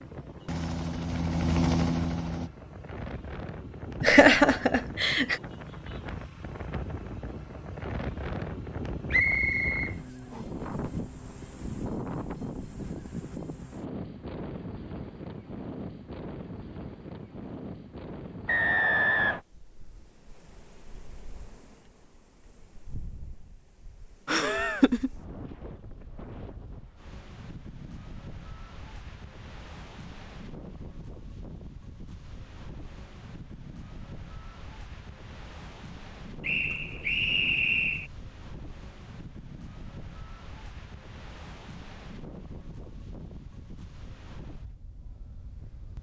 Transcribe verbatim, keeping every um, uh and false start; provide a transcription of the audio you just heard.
(no speech)